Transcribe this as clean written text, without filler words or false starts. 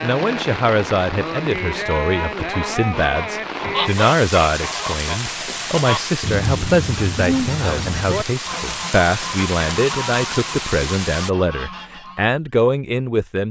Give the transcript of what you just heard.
Now when Shahrazad had ended her story of the two Sinbads, Dunarzad exclaimed, "O my sister, how pleasant is thy tale, and how tasteful! Fast we landed, and I took the present and the letter, and going in with them